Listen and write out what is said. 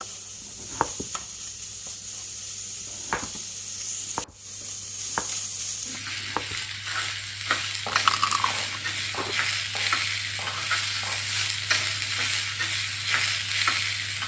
(no speech)